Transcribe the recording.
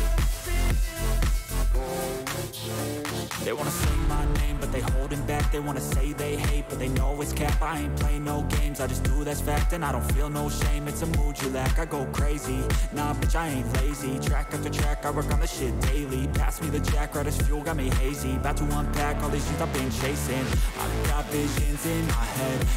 They wanna say my name, but they holding back. They wanna say they hate, but they know it's cap. I ain't play no games, I just do that's fact. And I don't feel no shame, it's a mood you lack. I go crazy, nah bitch I ain't lazy. Track after track, I work on the shit daily. Pass me the jack, right as fuel, got me hazy. About to unpack all these dreams I've been chasing. I've got visions in my head,